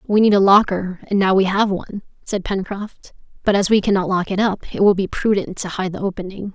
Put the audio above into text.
"We need a locker, and now we have one," said Pencroft. "But as we cannot lock it up, it will be prudent to hide the opening."